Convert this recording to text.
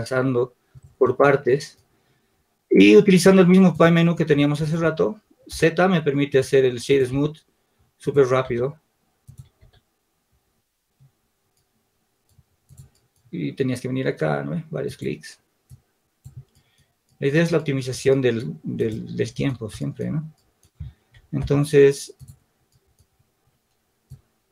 pasando por partes. Y utilizando el mismo Pie Menú que teníamos hace rato, Z me permite hacer el Shade Smooth súper rápido. Y tenías que venir acá, ¿no? Varios clics. La idea es la optimización del tiempo siempre, ¿no? Entonces,